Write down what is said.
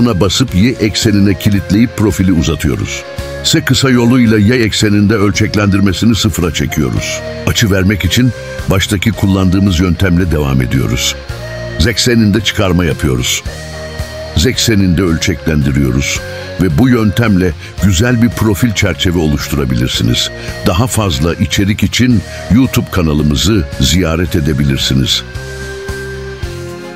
basıp y eksenine kilitleyip profili uzatıyoruz. S kısa yoluyla y ekseninde ölçeklendirmesini sıfıra çekiyoruz. Açı vermek için baştaki kullandığımız yöntemle devam ediyoruz. Z ekseninde çıkarma yapıyoruz. Z ekseninde ölçeklendiriyoruz ve bu yöntemle güzel bir profil çerçeve oluşturabilirsiniz. Daha fazla içerik için YouTube kanalımızı ziyaret edebilirsiniz.